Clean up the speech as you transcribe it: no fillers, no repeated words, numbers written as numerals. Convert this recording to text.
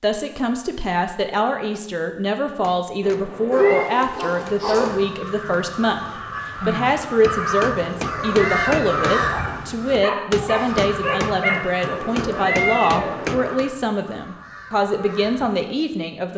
Thus it comes to pass that our Easter never falls either before or after the 3rd week of the 1st month, but has for its observance either the whole of it, to wit, the 7 days of unleavened bread appointed by the law, or at least some of them, because it begins on the evening of the